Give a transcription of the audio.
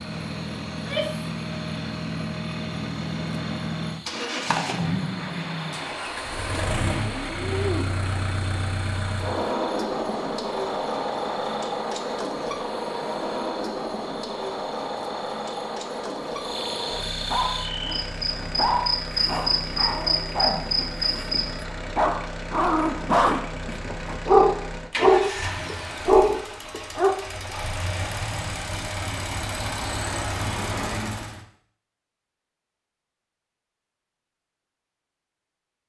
(no speech)